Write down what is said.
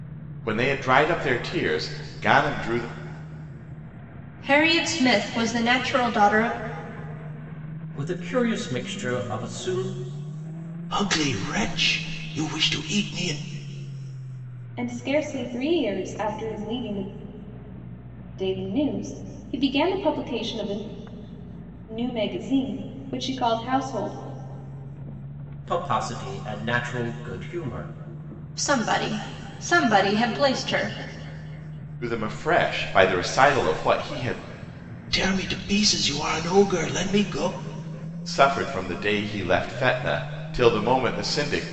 When they had dried up their tears, Ganem drew them. Harriet Smith was the natural daughter of... with a curious mixture of assumed... Ugly wretch, you wish to eat me and scarcely 3 years after his leaving the Daily News, he began the publication of a new magazine, which he called Household. Pomposity and natural good humor. Somebody had placed her. Drew them afresh by the recital of what he had... Tear me to pieces, you are an ogre, let me go. Suffered from the day he left Fetnah, till the moment the syndic